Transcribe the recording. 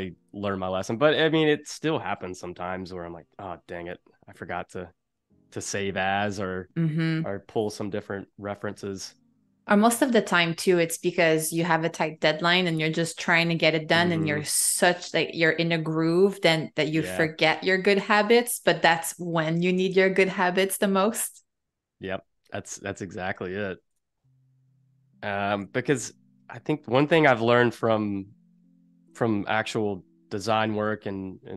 learn my lesson. But I mean, it still happens sometimes where I'm like, oh, dang it, I forgot to save as or pull some different references. Or most of the time too, it's because you have a tight deadline and you're just trying to get it done, and you're you're in a groove then that you forget your good habits, but that's when you need your good habits the most. Yep. That's exactly it. Because I think one thing I've learned from actual design work and